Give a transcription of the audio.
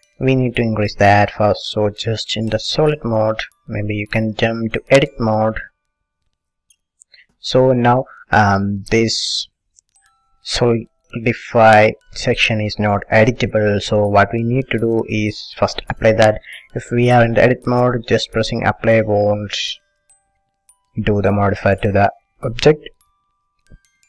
we need to increase that first. So just in the solid mode, maybe you can jump to edit mode. So now this solidify section is not editable. So what we need to do is first apply that. If we are in the edit mode, just pressing apply won't do the modifier to the object.